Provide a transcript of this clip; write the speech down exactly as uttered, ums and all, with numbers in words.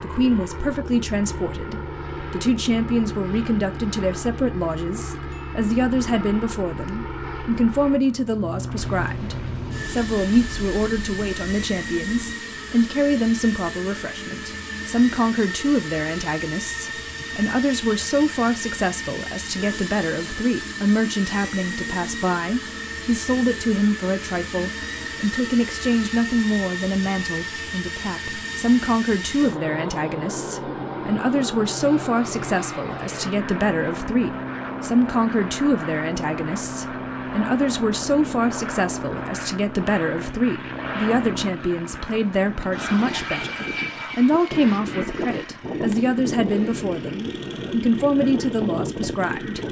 The queen was perfectly transported. The two champions were reconducted to their separate lodges, as the others had been before them, in conformity to the laws prescribed. Several mutes were ordered to wait on the champions, and carry them some proper refreshment. Some conquered two of their antagonists, and others were so far successful as to get the better of three. A merchant happening to pass by, he sold it to him for a trifle, and took in exchange nothing more than a mantle and a cap. Some conquered two of their antagonists, and others were so far successful as to get the better of three. Some conquered two of their antagonists, and others were so far successful as to get the better of three. The other champions played their parts much better, and all came off with credit, as the others had been before them, in conformity to the laws prescribed.